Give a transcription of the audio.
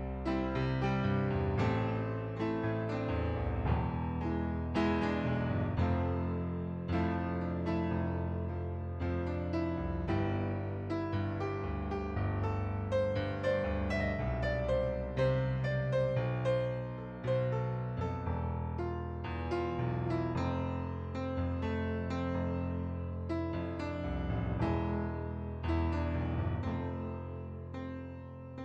(no speech)